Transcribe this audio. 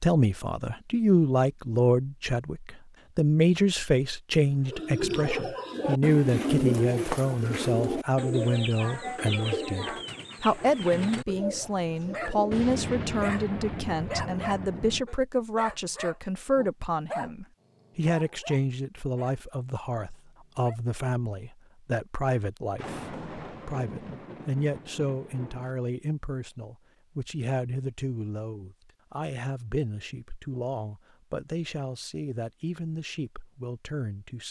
Tell me, Father, do you like Lord Chadwick? The Major's face changed expression. He knew that Kitty had thrown herself out of the window and was dead. How Edwin, being slain, Paulinus returned into Kent and had the bishopric of Rochester conferred upon him. He had exchanged it for the life of the hearth, of the family, that private life, private, and yet so entirely impersonal, which he had hitherto loathed. I have been a sheep too long, but they shall see that even the sheep will turn to